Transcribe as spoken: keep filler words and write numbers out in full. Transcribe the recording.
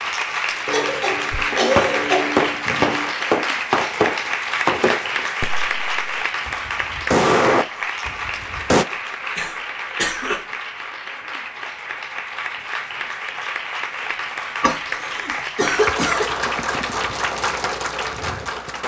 (no speech)